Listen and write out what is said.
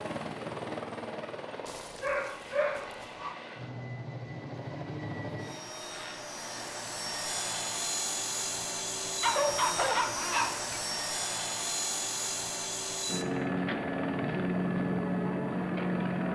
(no speech)